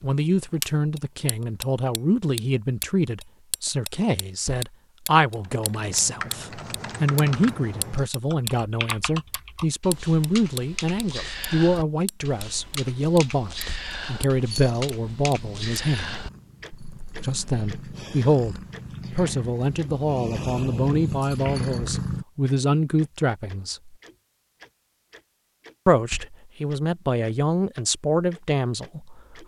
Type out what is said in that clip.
When the youth returned to the king and told how rudely he had been treated, Sir Kay said, "I will go myself." And when he greeted Percival and got no answer, he spoke to him rudely and angrily. He wore a white dress with a yellow bonnet and carried a bell or bauble in his hand. Just then, behold, Percival entered the hall upon the bony piebald horse with his uncouth trappings. Approached, he was met by a young and sportive damsel,